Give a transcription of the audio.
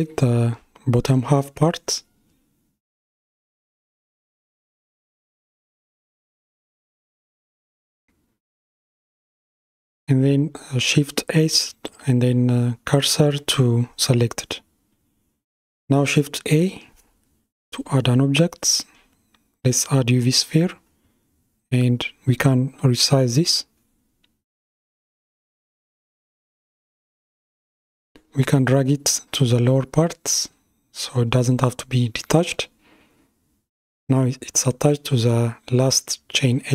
the bottom half part. And then Shift S and then cursor to selected. Now Shift A to add an object. Let's add UV sphere and we can resize this. We can drag it to the lower parts so it doesn't have to be detached. Now it's attached to the last chain